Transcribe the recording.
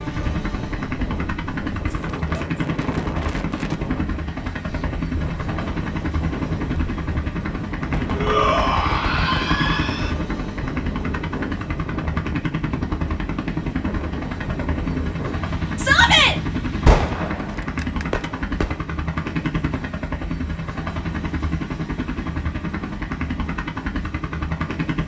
(no speech)